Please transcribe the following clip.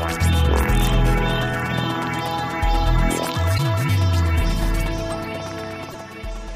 (no speech)